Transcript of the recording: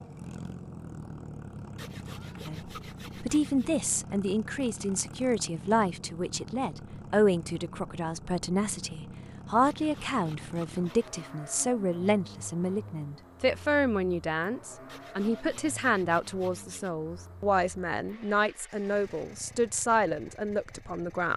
But even this, and the increased insecurity of life to which it led, owing to the crocodile's pertinacity, hardly account for a vindictiveness so relentless and malignant. Sit firm when you dance, and he put his hand out towards the souls. Wise men, knights and nobles, stood silent and looked upon the ground.